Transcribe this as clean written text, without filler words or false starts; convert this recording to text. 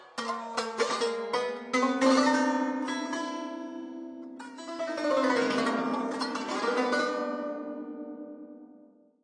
(no speech)